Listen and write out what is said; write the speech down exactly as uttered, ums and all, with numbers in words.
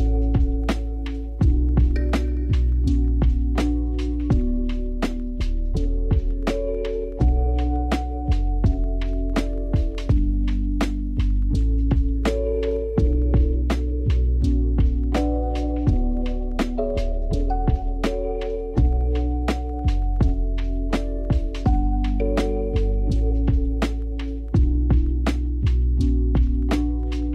(no speech)